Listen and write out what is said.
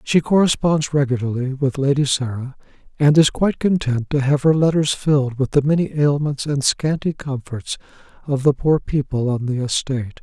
She corresponds regularly with Lady Sarah, and is quite content to have her letters filled with the many ailments and scanty comforts of the poor people on the estate.